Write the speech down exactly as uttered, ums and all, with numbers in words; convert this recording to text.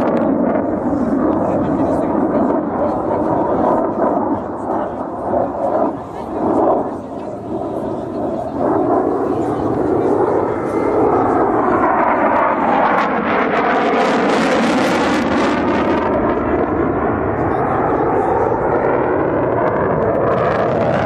(no speech)